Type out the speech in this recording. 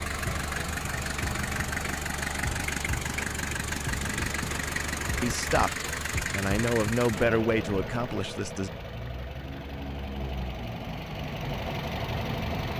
He's stuck, and I know of no better way to accomplish this.